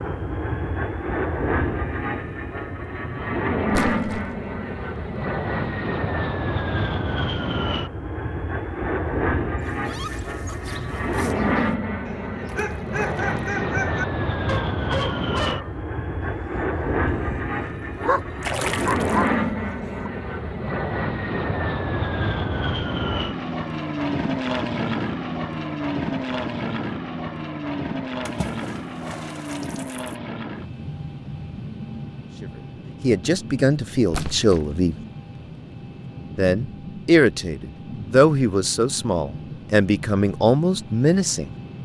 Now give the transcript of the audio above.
He had just begun to feel the chill of evening. Then, irritated, though he was so small, and becoming almost menacing,